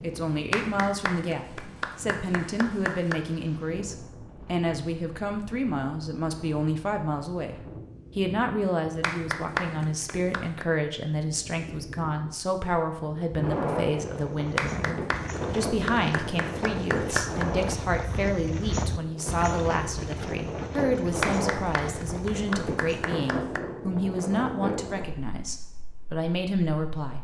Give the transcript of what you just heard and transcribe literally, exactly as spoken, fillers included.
"It's only eight miles from the Gap," said Pennington, who had been making inquiries. "And as we have come three miles, it must be only five miles away." He had not realized that he was walking on his spirit and courage, and that his strength was gone, so powerful had been the buffets of the wind and rain. Just behind came three youths, and Dick's heart fairly leaped when he saw the last of the three, heard with some surprise his allusion to the great being, whom he was not wont to recognize, but I made him no reply.